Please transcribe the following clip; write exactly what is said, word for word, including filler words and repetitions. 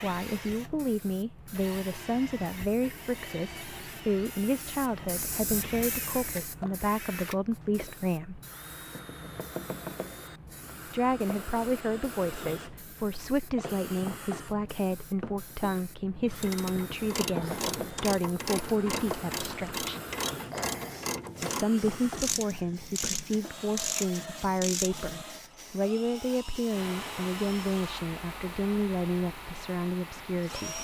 Why, if you will believe me, they were the sons of that very Phrixus, who, in his childhood, had been carried to Colchis on the back of the golden-fleeced ram. Dragon had probably heard the voices, for swift as lightning, his black head and forked tongue came hissing among the trees again, darting full forty feet at a stretch. Some distance before him he perceived four streams of fiery vapor, regularly appearing and again vanishing after dimly lighting up the surrounding obscurity.